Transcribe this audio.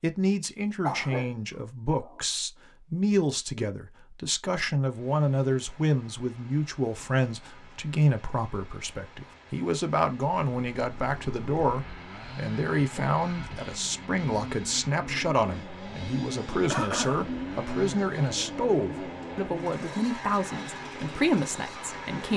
It needs interchange of books, meals together, discussion of one another's whims with mutual friends to gain a proper perspective. He was about gone when he got back to the door, and there he found that a spring lock had snapped shut on him, and he was a prisoner, sir, a prisoner in a stove. Of a wood with many thousands and Priamus nights and